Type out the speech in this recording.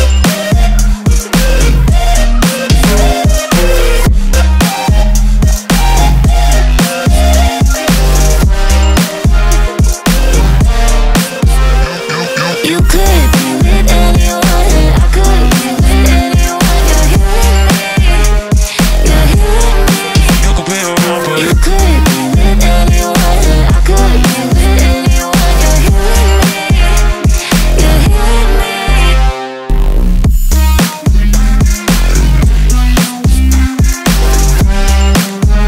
(no speech)